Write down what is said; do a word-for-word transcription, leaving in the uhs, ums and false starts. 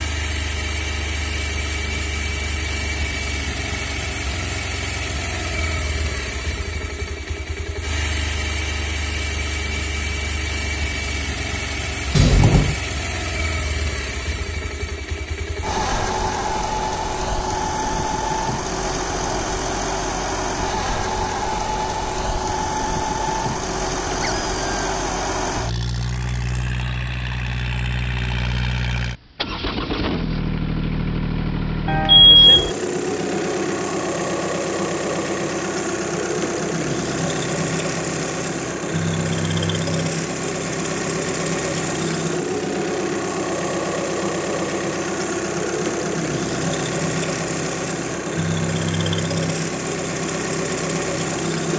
(no speech)